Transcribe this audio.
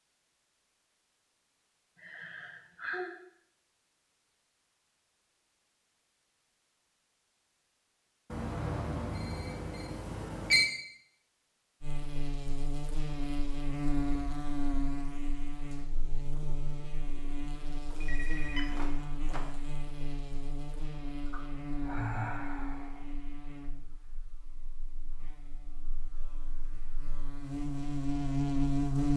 (no speech)